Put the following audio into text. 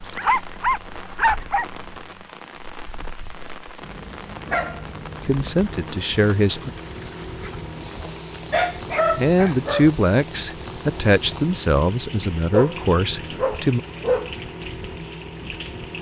consented to share his... And the two blacks attached themselves, as a matter of course, to...